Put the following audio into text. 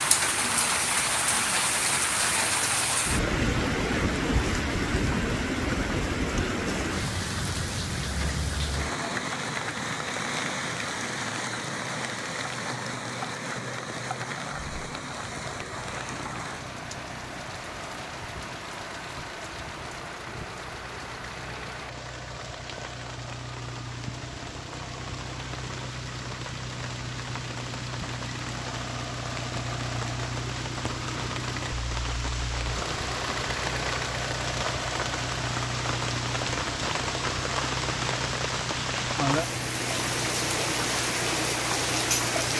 (no speech)